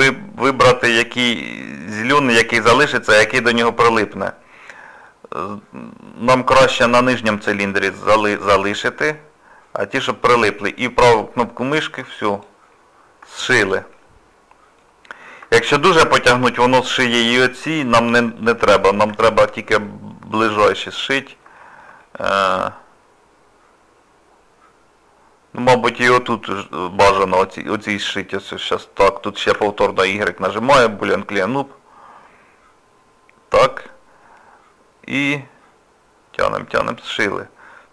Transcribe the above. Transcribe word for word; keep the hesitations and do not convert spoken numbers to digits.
вибрати, який зелений, який залишиться, а який до нього прилипне. Нам краще на нижньому циліндрі залишити, а ті, щоб прилипли. І праву кнопку мишки, все, зшили. Якщо дуже потягнути, воно зшиє і оці, нам не, не треба. Нам треба тільки ближайші зшити. Е, ну, мабуть, і отут бажано оці, оці зшити. Ось зараз так, тут ще повторно Y нажимаю, Boolean Clean Up. Так. І тянем, тянем, зшили.